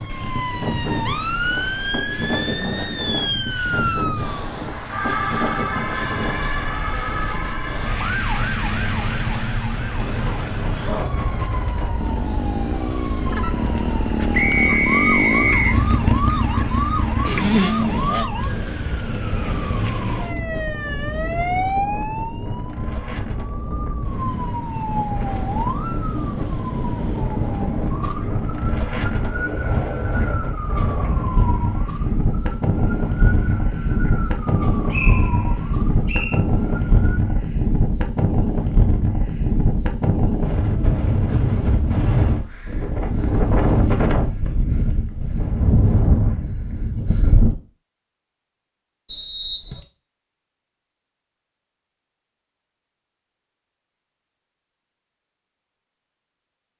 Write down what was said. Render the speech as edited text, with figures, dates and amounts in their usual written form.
(no speech)